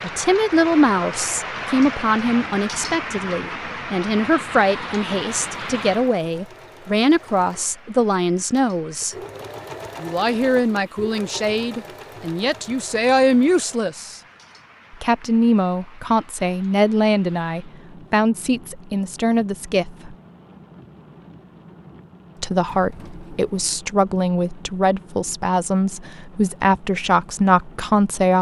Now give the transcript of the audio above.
A timid little mouse came upon him unexpectedly, and in her fright and haste to get away, ran across the lion's nose. "You lie here in my cooling shade, and yet you say I am useless." Captain Nemo, Conseil, Ned Land, and I found seats in the stern of the skiff. To the heart, it was struggling with dreadful spasms whose aftershocks knocked Conseil